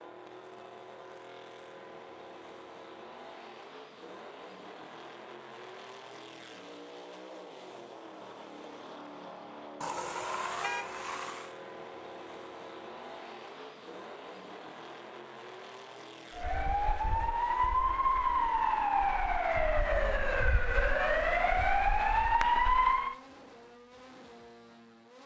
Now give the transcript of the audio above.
(no speech)